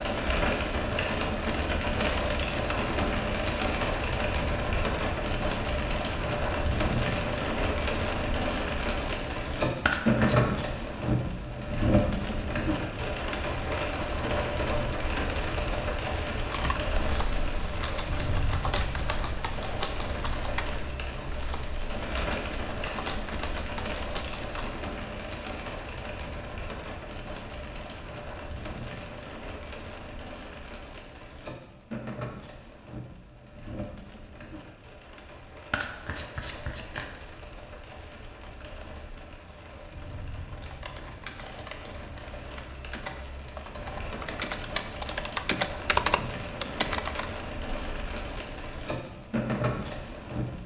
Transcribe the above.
(no speech)